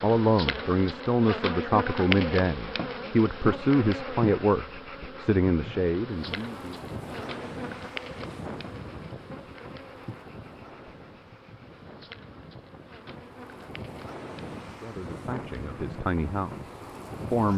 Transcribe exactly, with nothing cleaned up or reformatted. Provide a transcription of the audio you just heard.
All alone, during the stillness of the tropical midday, he would pursue his quiet work, sitting in the shade and rather the thatching of his tiny house, formed